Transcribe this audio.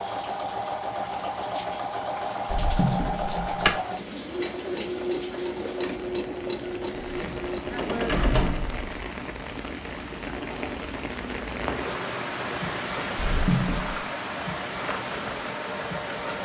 (no speech)